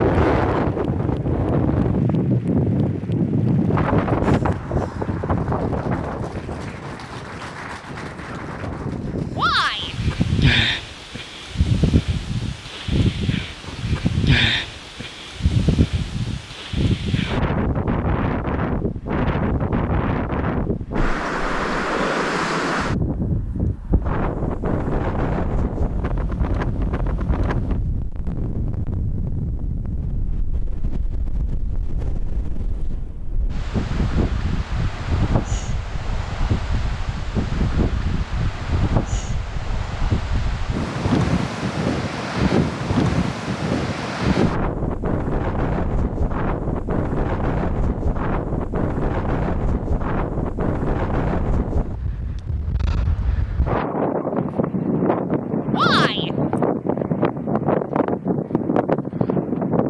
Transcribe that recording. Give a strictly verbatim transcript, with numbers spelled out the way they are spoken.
(no speech)